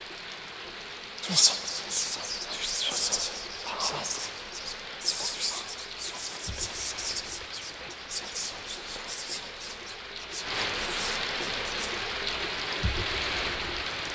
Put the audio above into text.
(no speech)